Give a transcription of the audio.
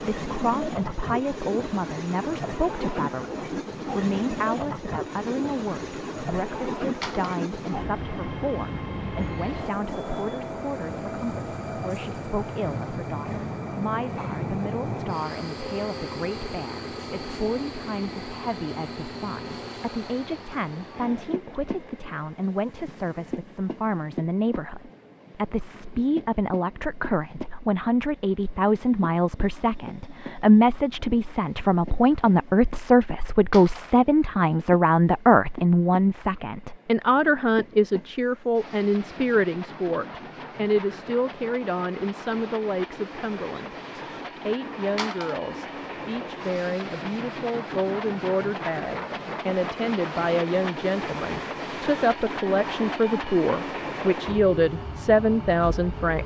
This cross and pious old mother never spoke to Faverolles, remained hours without uttering a word, breakfasted, dined, and supped for 4, and went down to the porter's quarters for company, where she spoke ill of her daughter. Mizar, the middle star in the tail of the Great Bear, is 40 times as heavy as the sun. At the age of 10 Fantine quitted the town and went to service with some farmers in the neighbourhood. At the speed of an electric current, 180,000 miles per second, a message to be sent from a point on the Earth's surface would go 7 times around the Earth in 1 second. An otter hunt is a cheerful and inspiriting sport, and it is still carried on in some of the lakes of Cumberland. 8 young girls, each bearing a beautiful gold-embroidered bag, and attended by a young gentleman, took up a collection for the poor, which yielded 7,000 francs.